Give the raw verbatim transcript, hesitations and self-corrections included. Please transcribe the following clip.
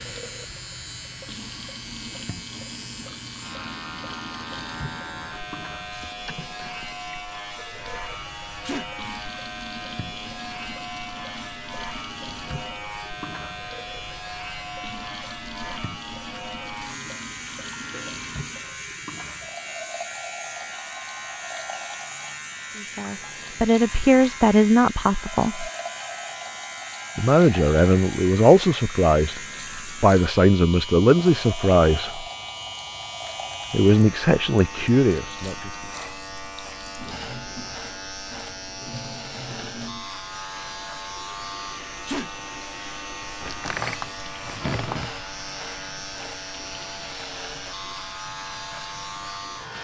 But it appears that is not possible. The manager evidently was also surprised by the signs of Mister Lindsay's surprise. It was an exceptionally curious, not just...